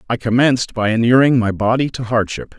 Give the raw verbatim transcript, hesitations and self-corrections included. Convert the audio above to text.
I commenced by inuring my body to hardship.